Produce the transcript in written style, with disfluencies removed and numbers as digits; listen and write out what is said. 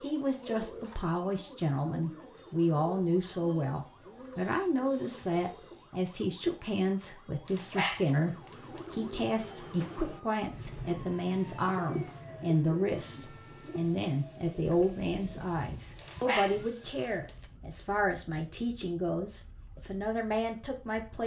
He was just the polished gentleman we all knew so well, but I noticed that as he shook hands with Mr. Skinner, he cast a quick glance at the man's arm and the wrist, and then at the old man's eyes. Nobody would care, as far as my teaching goes, if another man took my place.